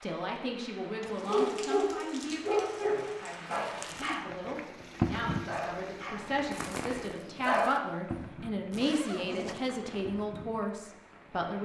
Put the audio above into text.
Still, I think she will wiggle along to sometime and be a picture. I laughed a little. Now he discovered that the procession consisted of Tad Butler and an emaciated, hesitating old horse. Butler